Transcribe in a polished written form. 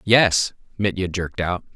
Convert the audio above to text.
"Yes," Mitya jerked out.